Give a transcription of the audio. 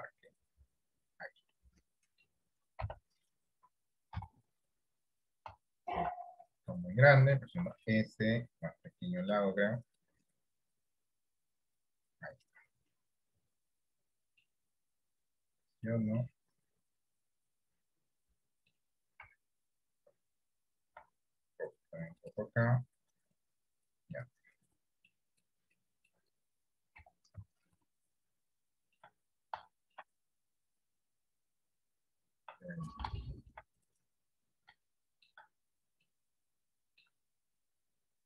Son muy grandes, presiono S, más pequeño la otra. Ahí está. Presiono. Un poco acá. Ya.